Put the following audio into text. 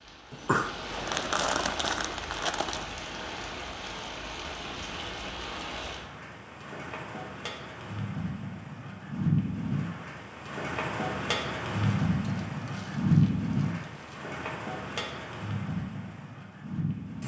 (no speech)